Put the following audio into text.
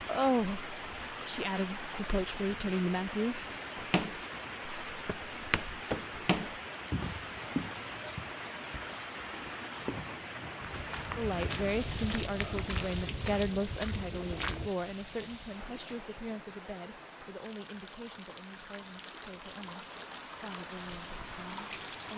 Oh," she added reproachfully, turning to Matthew. The light, very skimpy articles of raiment scattered most untidily over the floor, and a certain tempestuous appearance of the bed were the only indications that were most pleasant to Uncle. God, the lamp was plain, and